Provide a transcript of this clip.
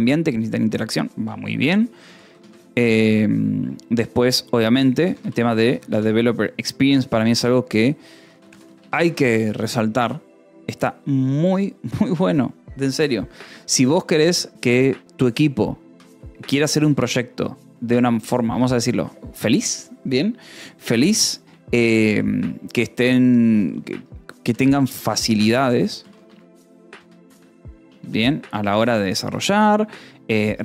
ambiente que necesitan interacción, va muy bien. Después, obviamente, el tema de la Developer Experience para mí es algo que hay que resaltar. Está muy, muy bueno. En serio. Si vos querés que tu equipo quiera hacer un proyecto de una forma, vamos a decirlo, feliz, bien, feliz, que tengan facilidades, bien, a la hora de desarrollar,